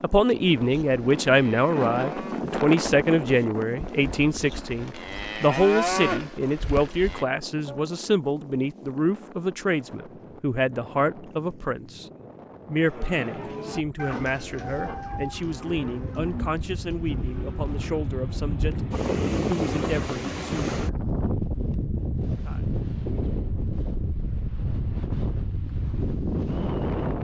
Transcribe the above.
Upon the evening at which I am now arrived, the 22nd of January, 1816, the whole city, in its wealthier classes, was assembled beneath the roof of a tradesman who had the heart of a prince. Mere panic seemed to have mastered her, and she was leaning, unconscious and weeping, upon the shoulder of some gentleman who was endeavoring to soothe her.